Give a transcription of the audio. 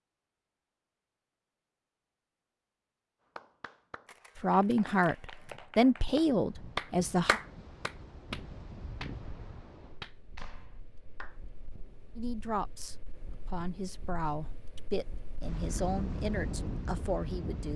throbbing heart, then paled as the drops upon his brow, bit in his own innards afore he would do.